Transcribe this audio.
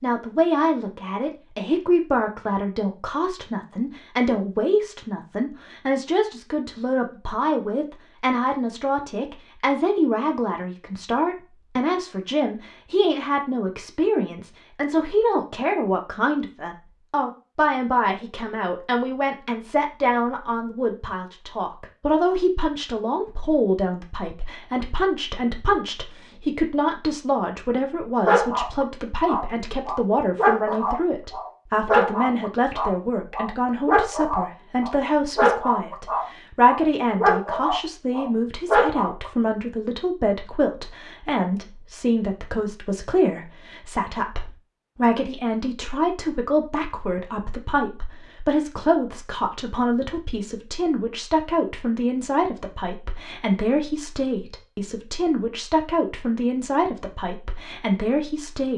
Now, the way I look at it, a hickory bark ladder don't cost nothing, and don't waste nothing, and it's just as good to load up a pie with, and hide in a straw tick, as any rag ladder you can start. And as for Jim, he ain't had no experience, and so he don't care what kind of a... Oh, by and by he come out, and we went and sat down on the wood pile to talk. But although he punched a long pole down the pipe, and punched, he could not dislodge whatever it was which plugged the pipe and kept the water from running through it. After the men had left their work and gone home to supper, and the house was quiet, Raggedy Andy cautiously moved his head out from under the little bed quilt, and, seeing that the coast was clear, sat up. Raggedy Andy tried to wiggle backward up the pipe, but his clothes caught upon a little piece of tin which stuck out from the inside of the pipe, and there he stayed.